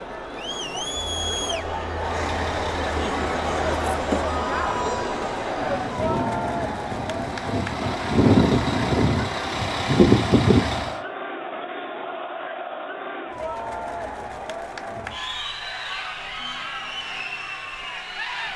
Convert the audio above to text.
(no speech)